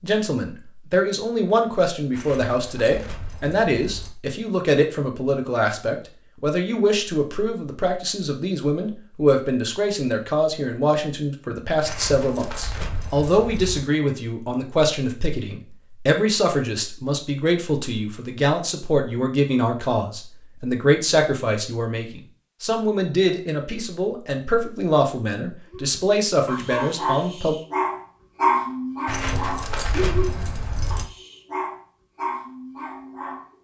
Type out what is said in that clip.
Gentlemen, there is only one question before the House today, and that is, if you look at it from a political aspect, whether you wish to approve of the practices of these women who have been disgracing their cause here in Washington for the past several months. Although we disagree with you on the question of picketing, every suffragist must be grateful to you for the gallant support you are giving our cause, and the great sacrifice you are making. Some women did, in a peaceable and perfectly lawful manner, display suffrage banners on